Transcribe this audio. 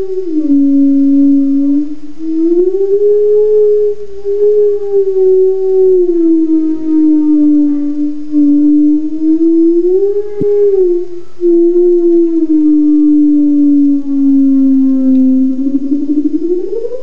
(no speech)